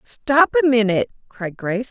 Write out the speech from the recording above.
Stop a minute, cried Grace.